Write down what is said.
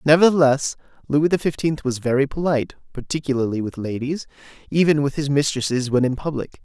Nevertheless, Louis XV was very polite, particularly with ladies, even with his mistresses when in public.